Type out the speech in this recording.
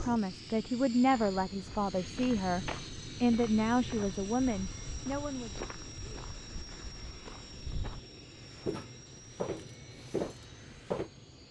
promised that he would never let his father see her, and that now she was a woman, no one would...